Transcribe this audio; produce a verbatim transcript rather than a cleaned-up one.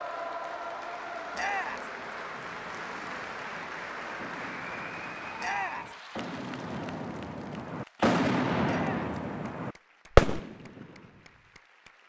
(no speech)